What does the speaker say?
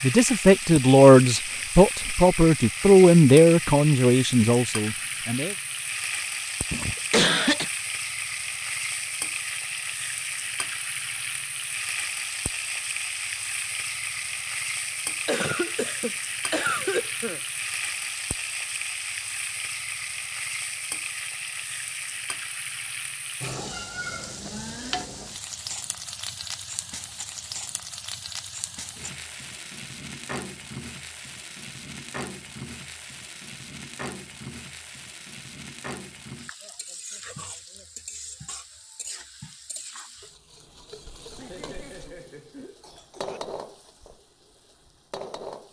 The disaffected lords thought proper to throw in their conjurations also, and they...